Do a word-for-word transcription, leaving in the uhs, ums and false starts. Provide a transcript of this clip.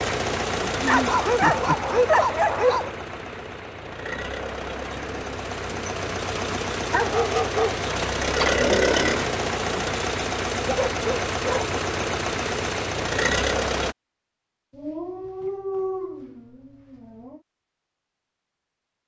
(no speech)